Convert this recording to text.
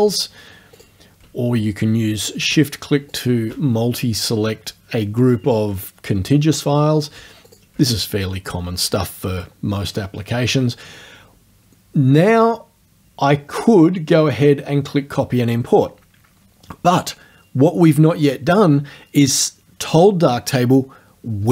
or you can use shift-click to multi-select a group of contiguous files. This is fairly common stuff for most applications. Now I could go ahead and click copy and import, but what we've not yet done is told Darktable